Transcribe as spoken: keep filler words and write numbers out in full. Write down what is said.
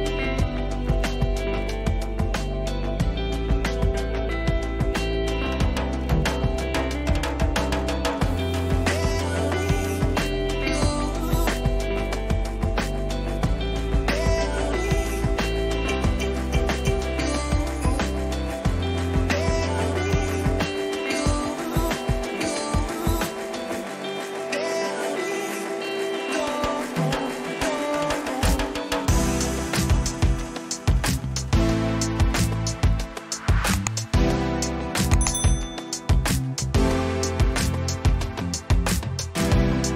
(no speech)